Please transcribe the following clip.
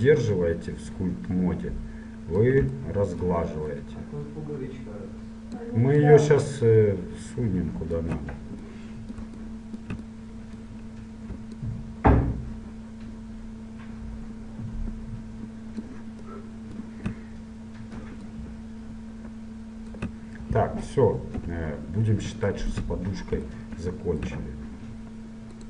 Удерживаете в скульпт-моде, вы разглаживаете. Мы ее сейчас сунем куда надо. Так, все, будем считать, что с подушкой закончили.